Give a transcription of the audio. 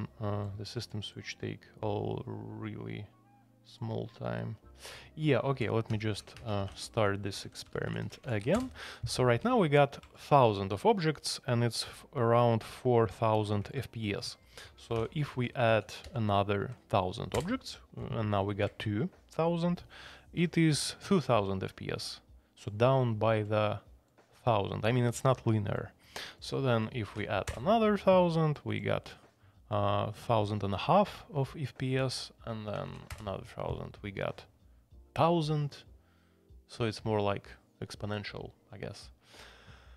the systems which take all really small time. Yeah, okay, let me just start this experiment again. So right now we got 1,000 of objects and it's around 4,000 FPS. So if we add another 1,000 objects, and now we got 2,000, it is 2,000 FPS. So down by the 1,000. I mean, it's not linear. So then if we add another 1,000, we got 1,500 of FPS, and then another 1,000, we got 1,000. So it's more like exponential, I guess.